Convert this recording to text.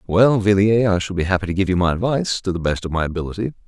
Well, Villiers, I shall be happy to give you my advice to the best of my ability.